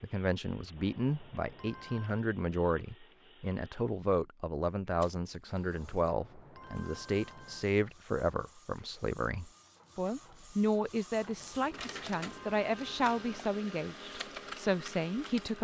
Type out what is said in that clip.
The convention was beaten by 1,800 majority in a total vote of 11,612, and the state saved forever from slavery. Well, nor is there the slightest chance that I ever shall be so engaged. So saying, he took